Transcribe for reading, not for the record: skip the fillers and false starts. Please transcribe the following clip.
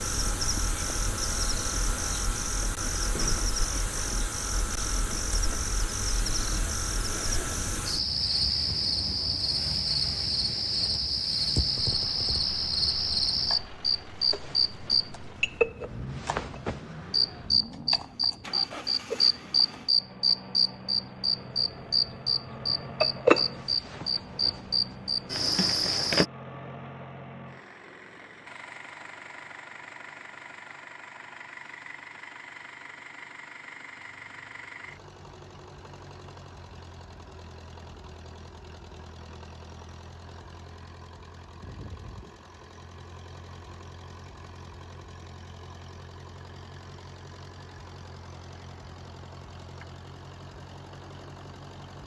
(no speech)